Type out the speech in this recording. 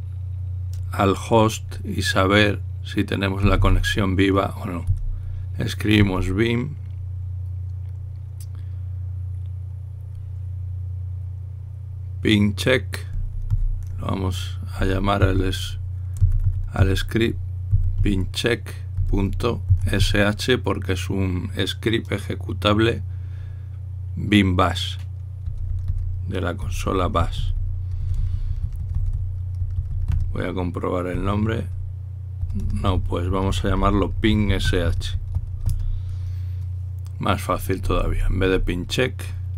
al host y saber si tenemos la conexión viva o no. Escribimos Vim ping check, lo vamos a llamar al script pingcheck.sh porque es un script ejecutable Vim bash de la consola bash. Voy a comprobar el nombre. No, pues vamos a llamarlo ping sh. Más fácil todavía. En vez de ping check